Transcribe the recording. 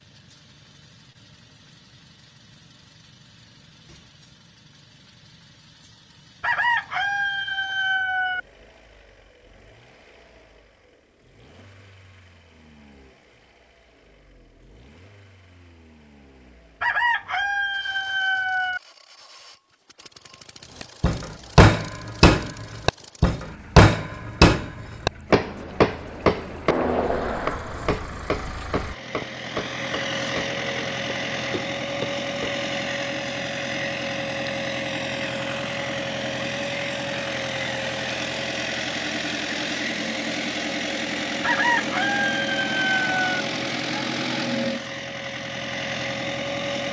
(no speech)